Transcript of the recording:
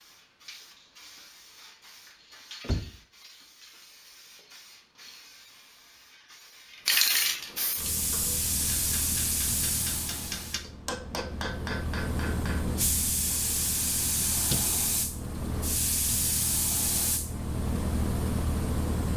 (no speech)